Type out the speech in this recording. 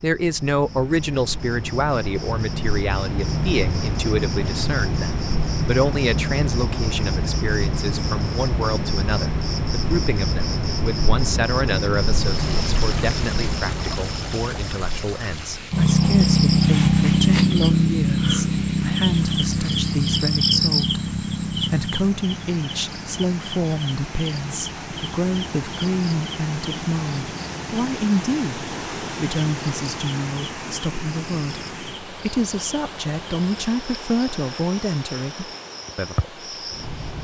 There is no original spirituality or materiality of being intuitively discerned then, but only a translocation of experiences from one world to another, the grouping of them with one set or another of associates for definitely practical or intellectual ends. I scarcely think for 10 long years my hand has touched these relics old, and coating each slow-formed appears, a growth of green and antic mold. Why indeed? Returned Mrs. General, stopping the word. It is a subject on which I prefer to avoid entering. Biblical.